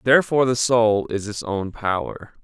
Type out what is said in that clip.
Therefore the soul is its own power.